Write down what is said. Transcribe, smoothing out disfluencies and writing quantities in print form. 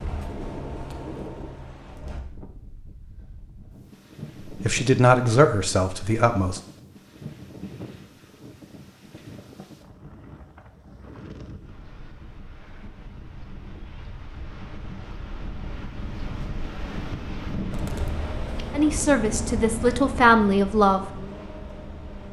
if she did not exert herself to the utmost. Any service to this little family of love.